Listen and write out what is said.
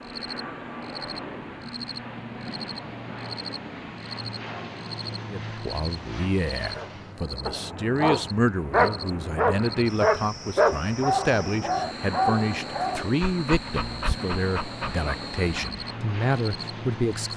It was Lierre, for the mysterious murderer whose identity Lecoq was trying to establish had furnished 3 victims for their delectation. The matter would be exclusive